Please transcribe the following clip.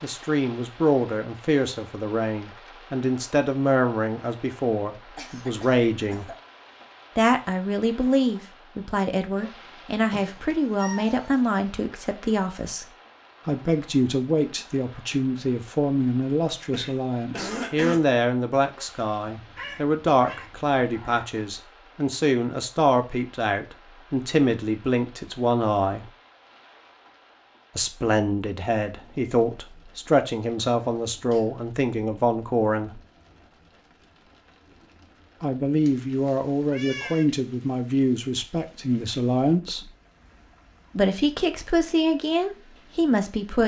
The stream was broader and fiercer for the rain, and instead of murmuring as before, it was raging. "That I really believe," replied Edward, "and I have pretty well made up my mind to accept the office." "I begged you to wait the opportunity of forming an illustrious alliance." Here and there in the black sky there were dark, cloudy patches, and soon a star peeped out and timidly blinked its one eye. "A splendid head," he thought, stretching himself on the straw and thinking of Von Koren. "I believe you are already acquainted with my views respecting this alliance." "But if he kicks pussy again, he must be put